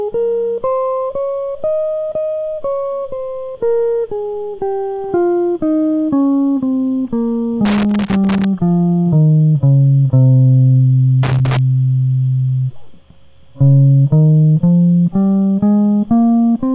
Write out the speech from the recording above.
(no speech)